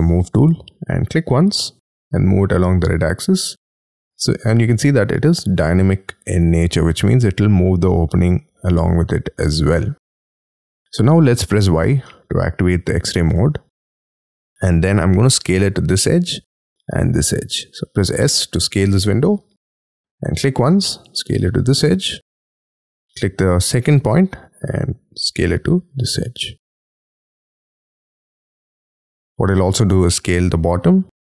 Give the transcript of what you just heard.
move tool and click once and move it along the red axis. So, and you can see that it is dynamic in nature, which means it will move the opening along with it as well. So now let's press Y to activate the X-ray mode. And then I'm going to scale it to this edge and this edge. So press S to scale this window and click once, scale it to this edge. Click the second point and scale it to this edge. What I'll also do is scale the bottom